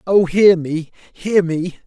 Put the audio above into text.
Oh, hear me, hear me.